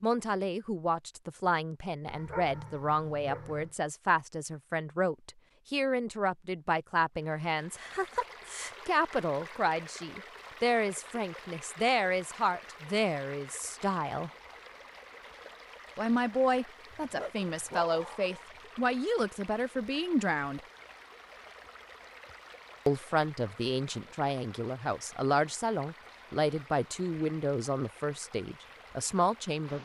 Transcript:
Montalais, who watched the flying pen and read the wrong way upwards as fast as her friend wrote, here interrupted by clapping her hands. "Capital," cried she. "There is frankness, there is heart, there is style." "Why, my boy, that's a famous fellow, Faith. Why, you look the better for being drowned." In front of the ancient triangular house, a large salon, lighted by 2 windows on the first stage, a small chamber